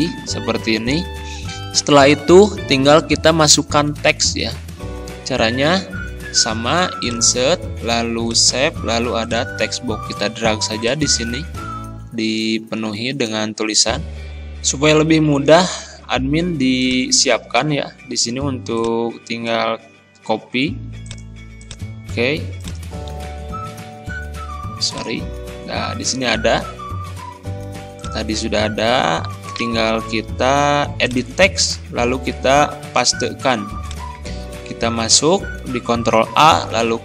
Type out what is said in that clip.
seperti ini. Setelah itu tinggal kita masukkan teks ya. Caranya sama, insert, lalu save, lalu ada text box, kita drag saja di sini, dipenuhi dengan tulisan. Supaya lebih mudah, admin disiapkan ya di sini untuk tinggal copy. Oke. Nah, di sini ada. Tadi sudah ada, tinggal kita edit text, lalu kita pastekan. Kita masuk di Ctrl A, lalu